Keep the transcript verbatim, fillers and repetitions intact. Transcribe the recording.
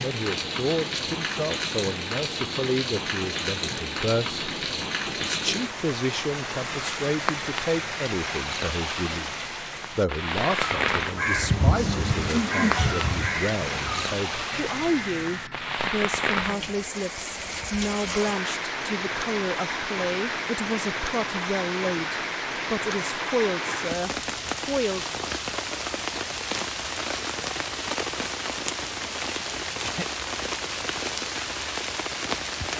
when he has gorged himself so unmercifully that he is ready to burst, his chief physician can persuade him to take anything for his relief, though he laughs at him and despises him at times when he is well and sober. Who are you? Burst from Hartley's lips, now blanched to the colour of clay. It was a plot well laid, but it is foiled, sir, foiled.